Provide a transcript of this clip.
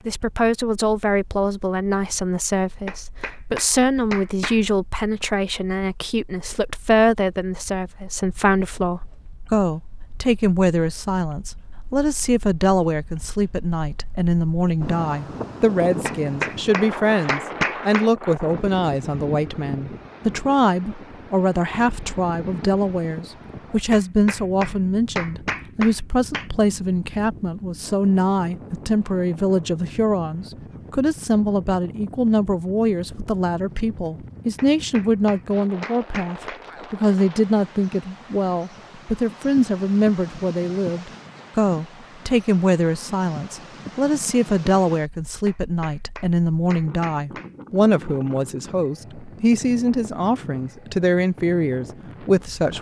This proposal was all very plausible and nice on the surface, but Cernan, with his usual penetration and acuteness, looked further than the surface and found a flaw. Go, take him where there is silence. Let us see if a Delaware can sleep at night and in the morning die. The Redskins should be friends and look with open eyes on the white men. The tribe, or rather half-tribe of Delawares, which has been so often mentioned, and whose present place of encampment was so nigh the temporary village of the Hurons, could assemble about an equal number of warriors with the latter people. His nation would not go on the warpath because they did not think it well, but their friends have remembered where they lived. Go, take him where there is silence. Let us see if a Delaware can sleep at night and in the morning die. One of whom was his host, he seasoned his offerings to their inferiors with such